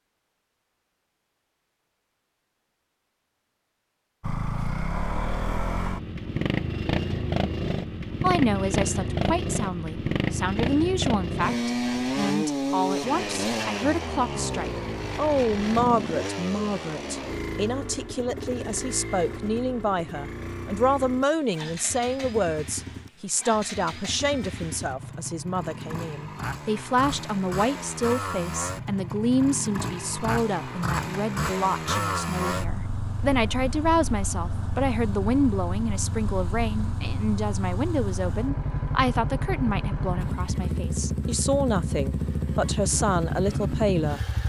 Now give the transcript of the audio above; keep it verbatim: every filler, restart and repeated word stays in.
All I know is I slept quite soundly, sounder than usual in fact, and all at once I heard a clock strike. Oh, Margaret, Margaret, inarticulately as he spoke, kneeling by her, and rather moaning than saying the words, he started up, ashamed of himself, as his mother came in. They flashed on the white, still face, and the gleams seemed to be swallowed up in that red blotch of snow hair. Then I tried to rouse myself, but I heard the wind blowing and a sprinkle of rain, and as my window was open, I thought the curtain might have blown across my face. You saw nothing, but her son, a little paler,